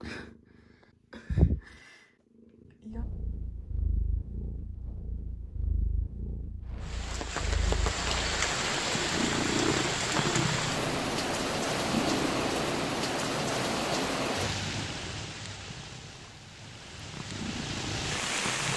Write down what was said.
Ja.